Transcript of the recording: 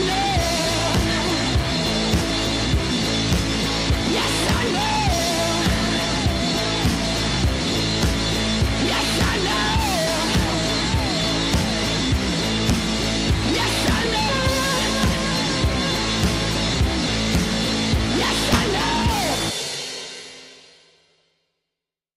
(no speech)